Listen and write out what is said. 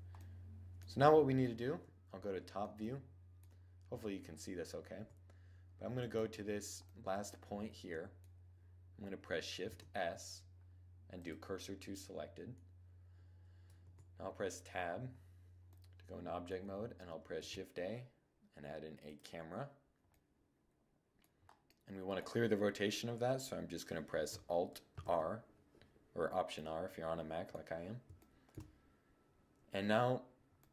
So now what we need to do, I'll go to top view. Hopefully you can see this okay. But I'm going to go to this last point here. I'm going to press Shift S and do cursor to selected. Now I'll press Tab to go in object mode, and I'll press Shift A and add in a camera. And we want to clear the rotation of that, so I'm just going to press Alt R, or Option R if you're on a Mac like I am. And now